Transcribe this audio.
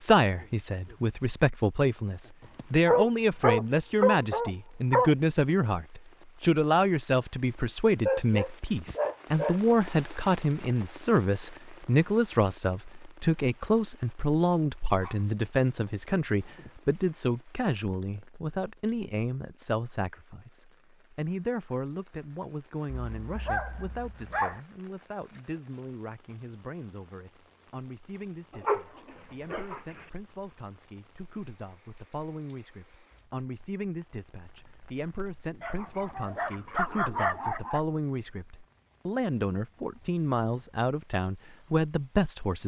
"Sire," he said, with respectful playfulness, "they are only afraid lest your Majesty, in the goodness of your heart, should allow yourself to be persuaded to make peace." As the war had caught him in the service, Nicholas Rostóv took a close and prolonged part in the defense of his country, but did so casually, without any aim at self sacrifice, and he therefore looked at what was going on in Russia without despair and without dismally racking his brains over it. On receiving this dispatch, the Emperor sent Prince Volkonsky to Kutuzov with the following rescript. On receiving this dispatch, the Emperor sent Prince Volkonsky to Kutuzov with the following rescript. A landowner 14 miles out of town, who had the best horses